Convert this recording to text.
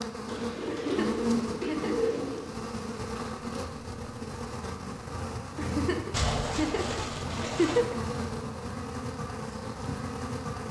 (no speech)